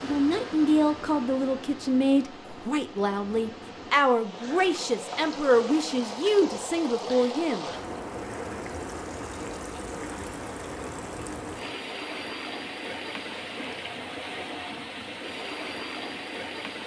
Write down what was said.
The nightingale called the little kitchen maid quite loudly. "Our gracious emperor wishes you to sing before him."